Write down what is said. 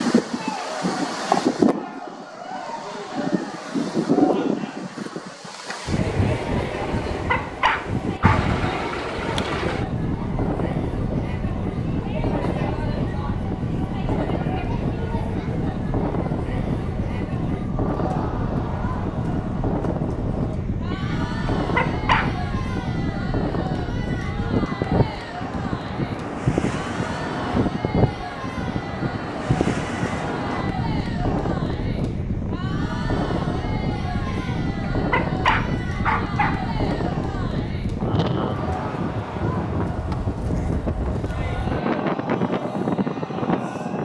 (no speech)